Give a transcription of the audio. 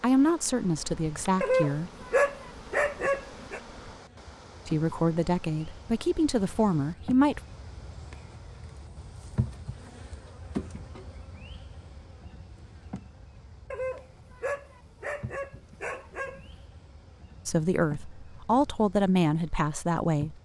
I am not certain as to the exact year. If you record the decade, by keeping to the former, you might... of the earth, all told that a man had passed that way.